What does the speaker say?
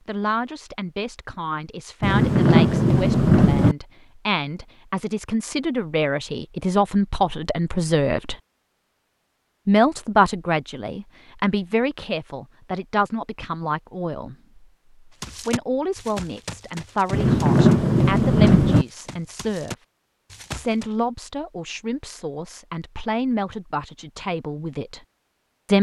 The largest and best kind is found in the lakes of Westmoreland, and, as it is considered a rarity, it is often potted and preserved. Melt the butter gradually, and be very careful that it does not become like oil. When all is well mixed and thoroughly hot, add the lemon juice and serve. Send lobster or shrimp sauce and plain melted butter to table with it.